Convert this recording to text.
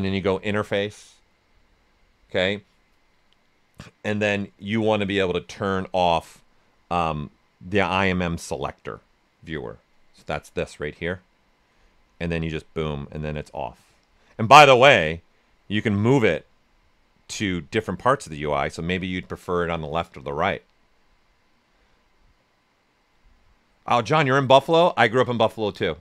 And then you go interface. Okay. And then you want to be able to turn off the IMM selector viewer. So that's this right here. And then you just boom, and then it's off. And by the way, you can move it to different parts of the UI. So maybe you'd prefer it on the left or the right. Oh, John, you're in Buffalo? I grew up in Buffalo too.